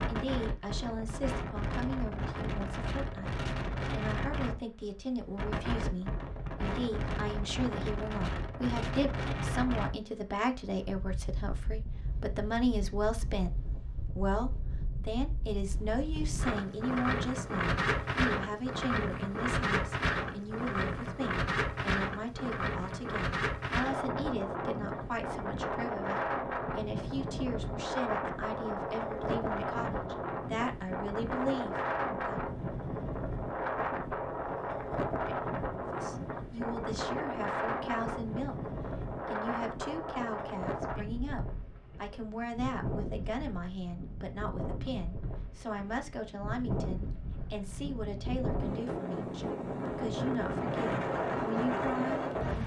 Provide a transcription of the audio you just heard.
Indeed, I shall insist upon coming over to you once a fortnight, and I hardly think the attendant will refuse me. Indeed, I am sure that he will not. We have dipped somewhat into the bag today, Edward, said Humphrey, but the money is well spent. Well, then, it is no use saying any more just now. You will have a chamber in this house, and you will live with me, and at my table altogether. Alice and Edith did not quite so much approve of it, and a few tears were shed at the idea of Edward leaving the cottage. That I really believe. You will this year have 4 cows and milk, and you have 2 cow-calves bringing up. I can wear that with a gun in my hand, but not with a pen, so I must go to Lymington and see what a tailor can do for me, because you not forget, when you grow up,